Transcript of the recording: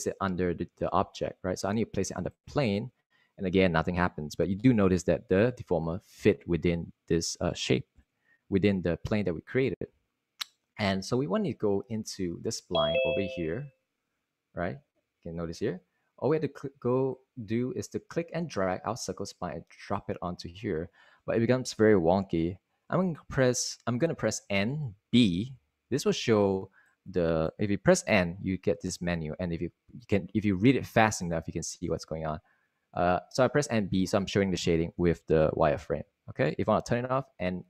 it under the object, right? So I need to place it on the plane, and again, nothing happens. But you do notice that the deformer fit within this shape, within the plane that we created. And so we want to go into the spline over here, right? You can notice here, all we have to do is to click and drag our circle spline and drop it onto here. But it becomes very wonky. I'm gonna press N, B. This will show if you press N, you get this menu, and if you read it fast enough, you can see what's going on. So I press N, B, so I'm showing the shading with the wireframe. Okay, if I want to turn it off, N,